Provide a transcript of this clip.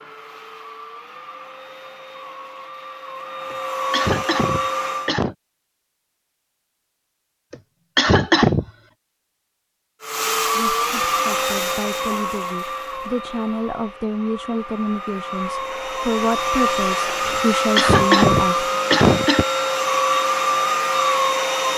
By Polidovi, the channel of their mutual communications, for what purpose we shall see hereafter.